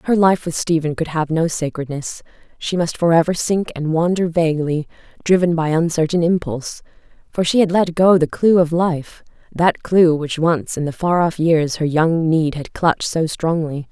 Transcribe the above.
Her life with Stephen could have no sacredness. She must forever sink and wander vaguely, driven by uncertain impulse. For she had let go the clue of life, that clue which once in the far-off years her young need had clutched so strongly.